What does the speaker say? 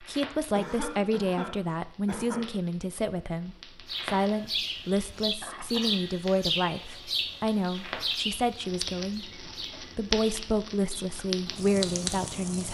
Keith was like this every day after that when Susan came in to sit with him. Silent, listless, seemingly devoid of life. I know, she said she was going. The boy spoke listlessly, wearily, without turning his head.